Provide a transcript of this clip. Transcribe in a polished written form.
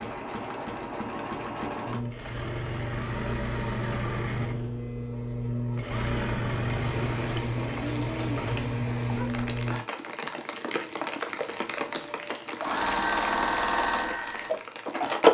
(no speech)